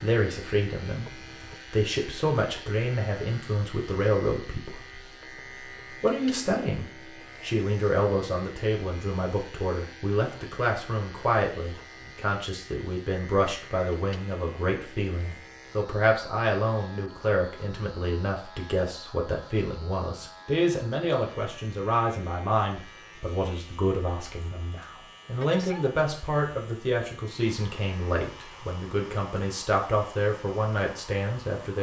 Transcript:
Larry's afraid of them. They ship so much grain they have influence with the railroad people. What are you studying? She leaned her elbows on the table and drew my book toward her. We left the classroom quietly, conscious that we'd been brushed by the wing of a great feeling, though perhaps I alone knew Cleric intimately enough to guess what that feeling was. These and many other questions arise in my mind, but what is the good of asking them now? In Lincoln, the best part of the theatrical season came late, when the good companies stopped off there for one-night stands after their